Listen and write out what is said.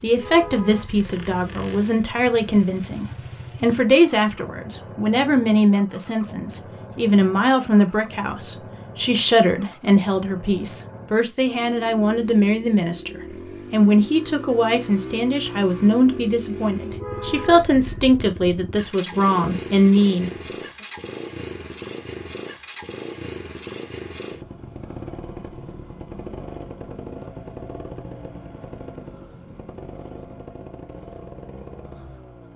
The effect of this piece of doggerel was entirely convincing, and for days afterwards, whenever Minnie meant The Simpsons, even a mile from the brick house, she shuddered and held her peace. First they had it I wanted to marry the minister, and when he took a wife in Standish, I was known to be disappointed. She felt instinctively that this was wrong and mean.